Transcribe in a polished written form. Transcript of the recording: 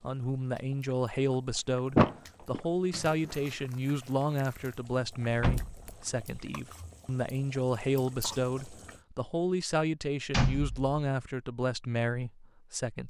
on whom the angel hail bestowed, the holy salutation used long after to blessed Mary, second Eve. The angel hail bestowed, the holy salutation used long after to blessed Mary, second